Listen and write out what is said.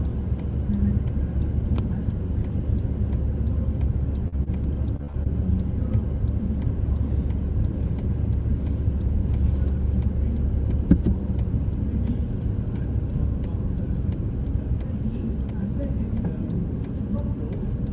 (no speech)